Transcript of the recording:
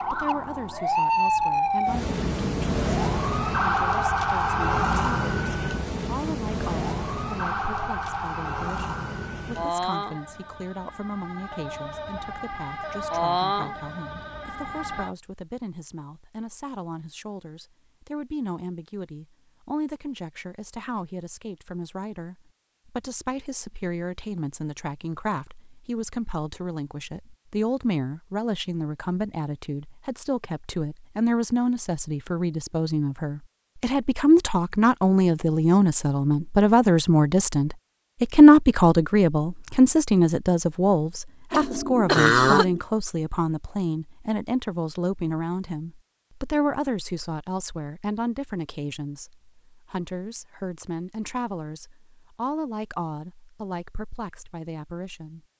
but there were others who saw elsewhere and argued the conclusions. Hunters, herdsmen, and others, all alike perplexed by the apparition. With this confidence he cleared out from among the acacias and took the path just trodden by Calhoun. If the horse browsed with a bit in his mouth and a saddle on his shoulders, there would be no ambiguity, only the conjecture as to how he had escaped from his rider. But despite his superior attainments in the tracking craft, he was compelled to relinquish it. The old mare, relishing the recumbent attitude, had still kept to it, and there was no necessity for redisposing of her. It had become the talk not only of the Leona settlement, but of others more distant. It cannot be called agreeable, consisting as it does of wolves, half a score of them squatting closely upon the plain, and at intervals loping around him. But there were others who saw it elsewhere, and on different occasions. Hunters, herdsmen, and travelers, all alike awed, alike perplexed by the apparition.